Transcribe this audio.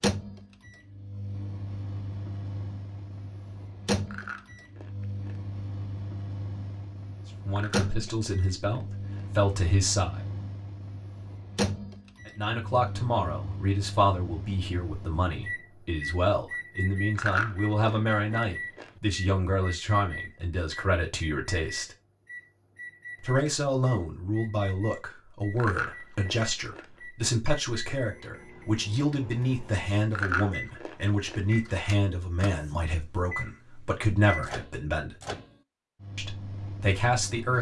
One of the pistols in his belt fell to his side. At 9 o'clock tomorrow, Rita's father will be here with the money. It is well. In the meantime, we will have a merry night. This young girl is charming and does credit to your taste. Teresa alone ruled by a look, a word, a gesture. This impetuous character, which yielded beneath the hand of a woman, and which beneath the hand of a man might have broken, but could never have been bent. They cast the earth